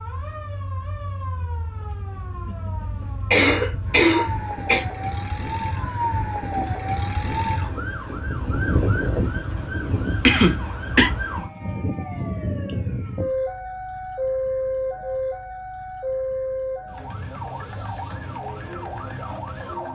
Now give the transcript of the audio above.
(no speech)